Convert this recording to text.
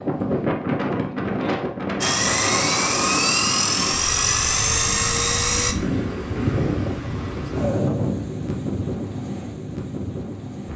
(no speech)